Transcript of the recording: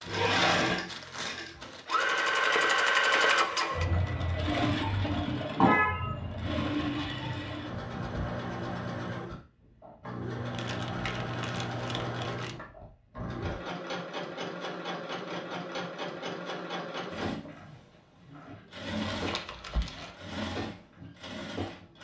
(no speech)